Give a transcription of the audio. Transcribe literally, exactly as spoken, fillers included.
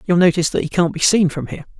you'll notice that he can't be seen from here.